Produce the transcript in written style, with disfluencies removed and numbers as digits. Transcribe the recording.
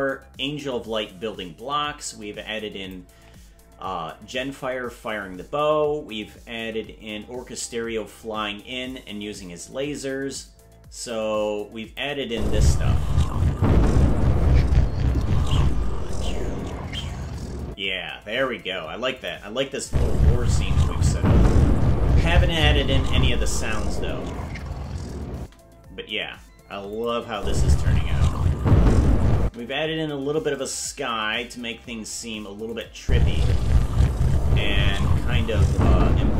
Angel of Light building blocks. We've added in Genfire firing the bow. We've added in Orchestereo flying in and using his lasers. So we've added in this stuff. Yeah, there we go. I like that. I like this little war scene we've set up. Haven't added in any of the sounds though. But yeah, I love how this is turning out. We've added in a little bit of a sky to make things seem a little bit trippy and kind of